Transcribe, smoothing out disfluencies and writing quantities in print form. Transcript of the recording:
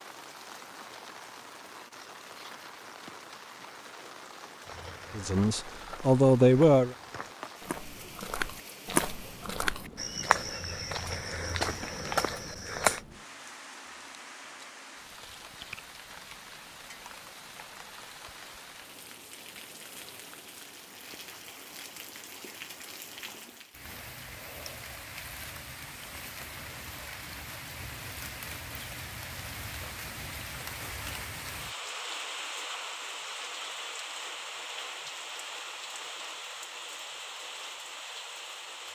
Although they were